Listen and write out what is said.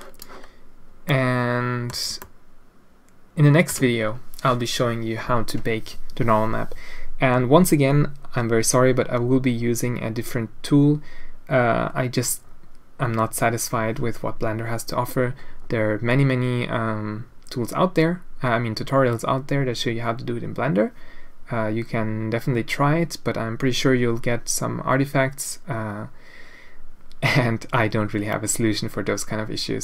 And in the next video, I'll be showing you how to bake the normal map. And once again, I'm very sorry, but I will be using a different tool. I'm not satisfied with what Blender has to offer. There are many tools out there, tutorials out there that show you how to do it in Blender. You can definitely try it, but I'm pretty sure you'll get some artifacts, and I don't really have a solution for those kind of issues.